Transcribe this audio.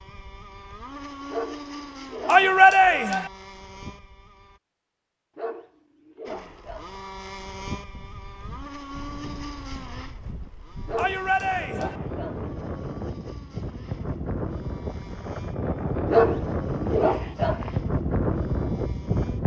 Are you ready? Are you ready?